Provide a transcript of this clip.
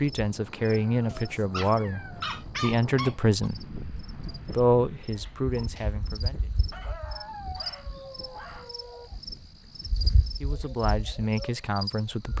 pretense of carrying in a pitcher of water, he entered the prison, though his prudence having prevented him, he was obliged to make his conference with the